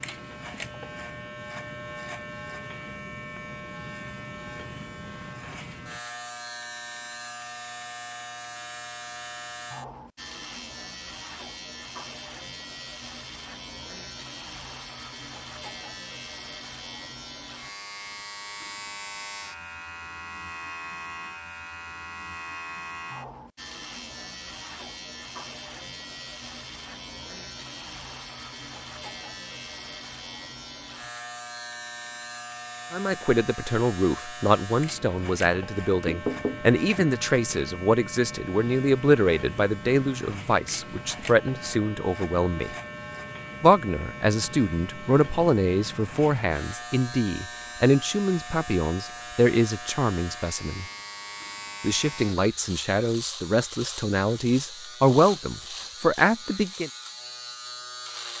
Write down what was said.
By the time I quitted the paternal roof, not one stone was added to the building, and even the traces of what existed were nearly obliterated by the deluge of vice which threatened soon to overwhelm me. Wagner, as a student, wrote a Polonaise for 4 hands in D, and in Schumann's Papillons there is a charming specimen. The shifting lights and shadows, the restless tonalities, are welcome, for at the beginning